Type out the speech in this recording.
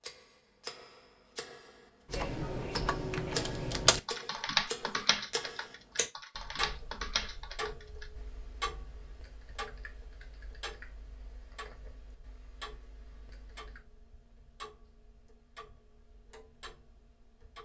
(no speech)